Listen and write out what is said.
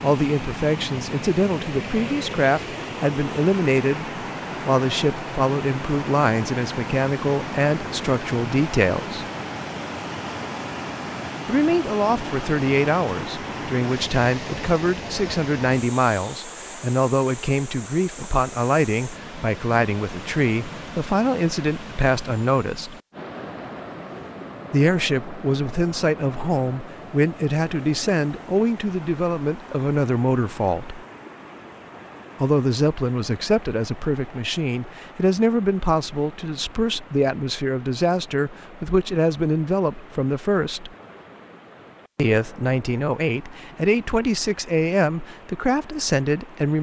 All the imperfections incidental to the previous craft had been eliminated, while the ship followed improved lines in its mechanical and structural details. It remained aloft for 38 hours, during which time it covered 690 miles, and although it came to grief upon alighting by colliding with a tree, the final incident passed unnoticed. The airship was within sight of home when it had to descend owing to the development of another motor fault. Although the Zeppelin was accepted as a perfect machine, it has never been possible to disperse the atmosphere of disaster with which it has been enveloped from the first. 1908, at 8:26 a.m., the craft ascended and